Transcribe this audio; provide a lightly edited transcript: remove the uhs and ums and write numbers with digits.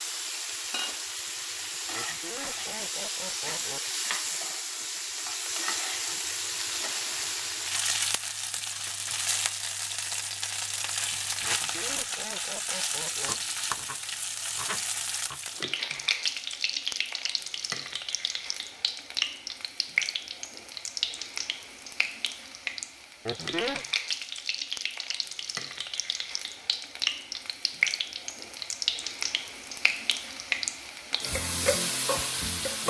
(no speech)